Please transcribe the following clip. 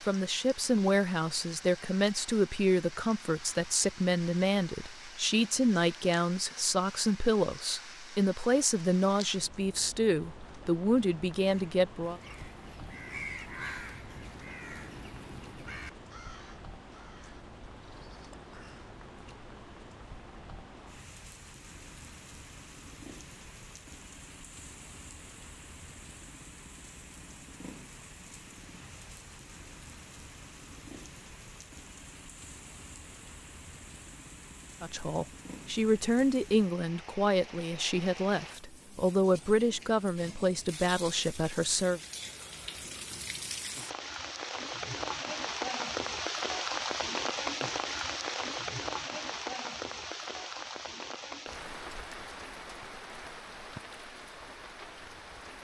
From the ships and warehouses there commenced to appear the comforts that sick men demanded: sheets and nightgowns, socks and pillows. In the place of the nauseous beef stew, the wounded began to get brought. Hall. She returned to England quietly as she had left, although a British government placed a battleship at her service.